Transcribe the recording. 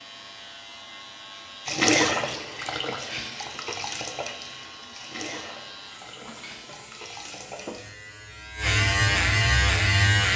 (no speech)